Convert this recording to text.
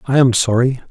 I am sorry.